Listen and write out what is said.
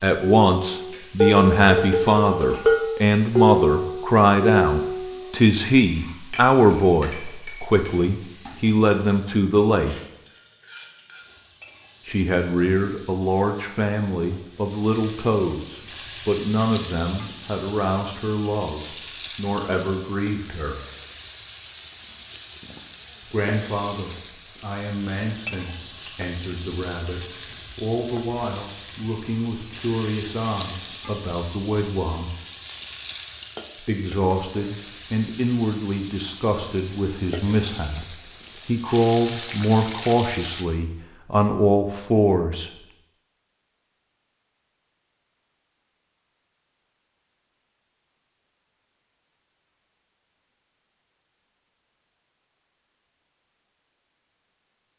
At once the unhappy father and mother cried out, "'Tis he, our boy!" Quickly he led them to the lake. She had reared a large family of little toads, but none of them had aroused her love, nor ever grieved her. "Grandfather, I am Manston," answered the rabbit, all the while looking with curious eyes about the wigwam. Exhausted and inwardly disgusted with his mishap, he crawled more cautiously on all fours.